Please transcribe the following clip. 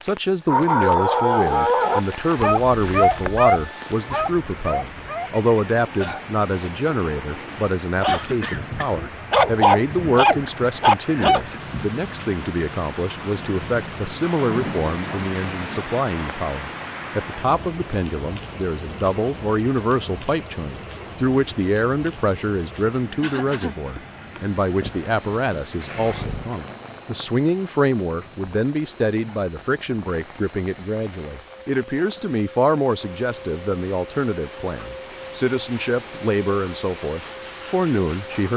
such as the windmill is for wind and the turbine water wheel for water, was the screw propeller, although adapted not as a generator, but as an application of power. Having made the work and stress continuous, the next thing to be accomplished was to effect a similar reform in the engine supplying the power. At the top of the pendulum, there is a double or universal pipe joint, through which the air under pressure is driven to the reservoir, and by which the apparatus is also hung. The swinging framework would then be steadied by the friction brake gripping it gradually. It appears to me far more suggestive than the alternative plan. Citizenship, labor, and so forth. Forenoon, she heard